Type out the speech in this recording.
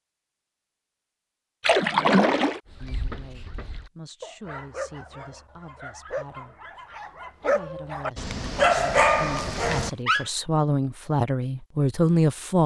Must surely see through this obvious pattern. I had underestimated the capacity for swallowing flattery, were it only a fall.